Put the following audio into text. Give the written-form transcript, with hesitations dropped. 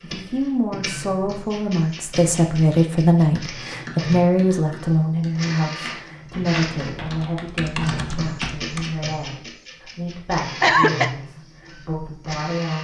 With a few more sorrowful remarks, they separated for the night, and Mary was left alone in her house to meditate on the heavy day that was in her head. Leaned back, both body and